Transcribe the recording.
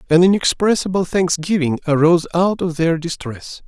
An inexpressible thanksgiving arose out of their distress.